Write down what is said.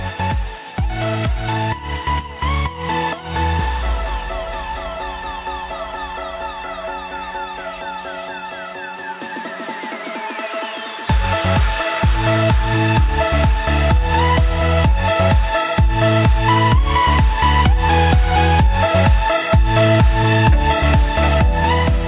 (no speech)